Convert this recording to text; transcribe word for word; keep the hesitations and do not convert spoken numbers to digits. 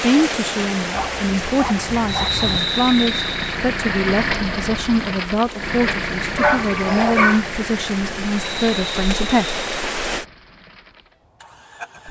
aimed to surrender an important slice of southern Flanders, but to be left in possession of a belt of fortresses to cover the Netherlands' positions against further French attack.